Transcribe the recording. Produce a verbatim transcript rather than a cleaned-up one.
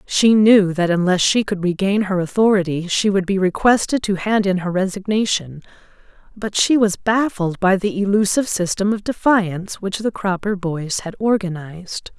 She knew that unless she could regain her authority, she would be requested to hand in her resignation, but she was baffled by the elusive system of defiance which the Cropper boys had organized.